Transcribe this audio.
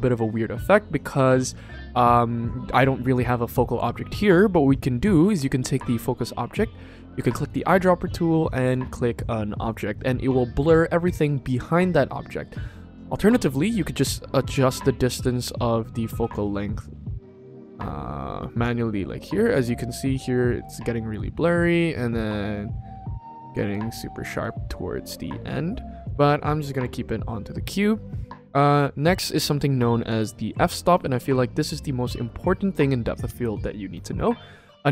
bit of a weird effect because I don't really have a focal object here, but what we can do is you can take the focus object, you can click the eyedropper tool and click an object, and it will blur everything behind that object. Alternatively, you could just adjust the distance of the focal length manually, like here. As you can see here, it's getting really blurry and then getting super sharp towards the end, but I'm just going to keep it onto the cube. Next is something known as the f-stop, and I feel like this is the most important thing in depth of field that you need to know.